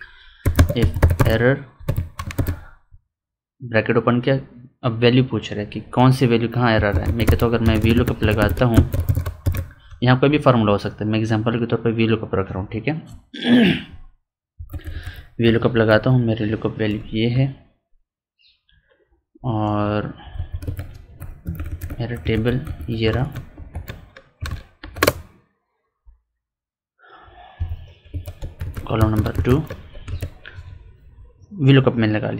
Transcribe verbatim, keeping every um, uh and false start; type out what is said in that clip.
If error bracket open किया, अब value पूछ रहा है कि कौन सी वैल्यू कहाँ एरर है। मैं कहता हूँ अगर मैं वी लुकअप लगाता हूँ, यहाँ कोई भी फार्मूला हो सकता है, मैं एग्जांपल के तौर पर वी लुकअप रख रहा हूँ, ठीक है। वी लुकअप लगाता हूँ, मेरी लुकअप वैल्यू ये है और मेरा टेबल ये रहा। Column number two V lookup मैंने लगा लिया।